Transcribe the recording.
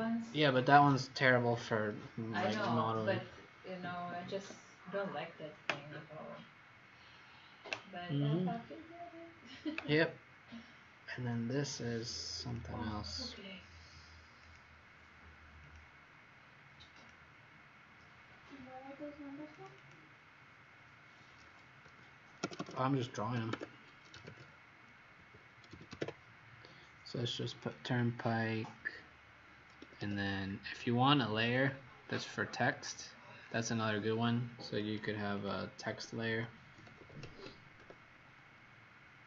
ones. Yeah, but that one's terrible for like modeling. But you know, I just don't like that thing at all. But I thought you did it. Yep. And then this is something else. Okay. You know what those numbers are? I'm just drawing them. So let's just put Turnpike, and then if you want a layer that's for text, that's another good one. So you could have a text layer.